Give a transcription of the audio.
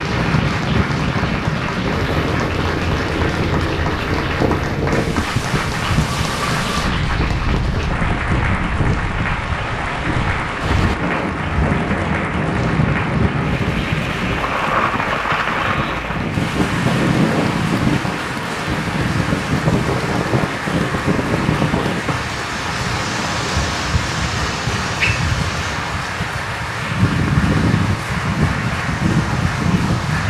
(no speech)